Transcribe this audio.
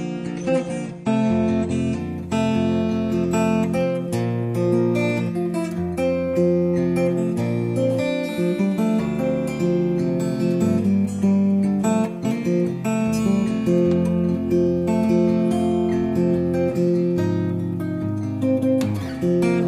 (no speech)